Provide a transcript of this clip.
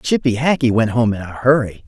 Chippy Hackey went home in a hurry.